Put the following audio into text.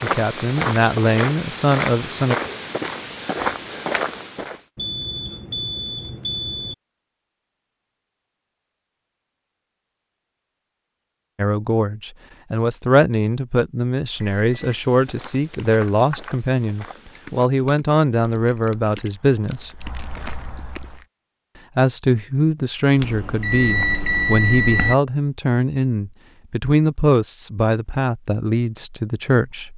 the captain in that lane, son of narrow gorge, and was threatening to put the missionaries ashore to seek their lost companion, while he went on down the river about his business. As to who the stranger could be, when he beheld him turn in between the posts by the path that leads to the church,